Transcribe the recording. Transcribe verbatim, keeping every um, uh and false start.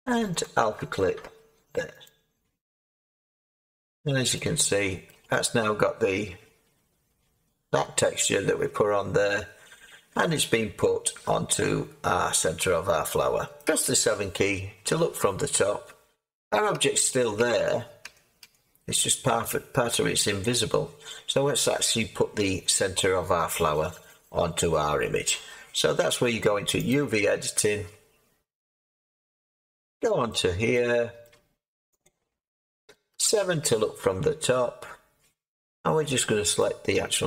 and alpha clip there. And as you can see, that's now got the that texture that we put on there, and it's been put onto our centre of our flower. Press the seven key to look from the top. Our object's still there, it's just part of, part of it's invisible. So let's actually put the centre of our flower onto our image. So that's where you go into U V editing, go onto here, seven to look from the top, and we're just going to select the actual